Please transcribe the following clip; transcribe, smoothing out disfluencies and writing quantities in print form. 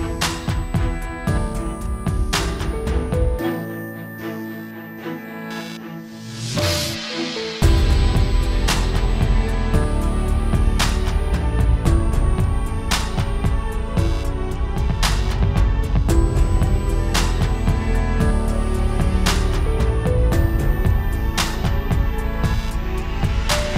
(no speech)